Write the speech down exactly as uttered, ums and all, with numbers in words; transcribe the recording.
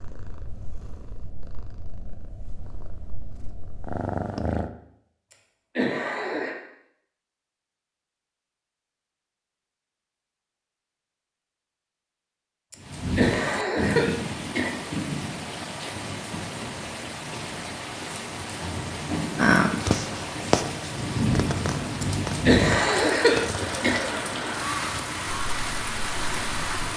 (no speech)